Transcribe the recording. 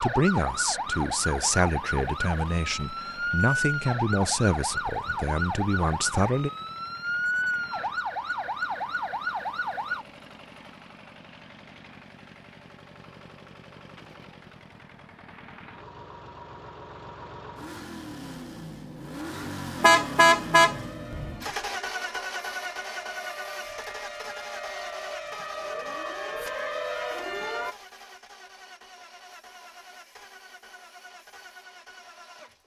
To bring us to so salutary a determination, nothing can be more serviceable than to be once thoroughly